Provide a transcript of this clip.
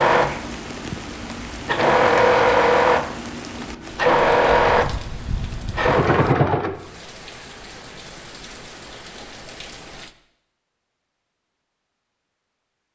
(no speech)